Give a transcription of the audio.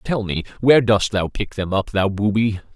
Tell me, where dost thou pick them up, thou booby?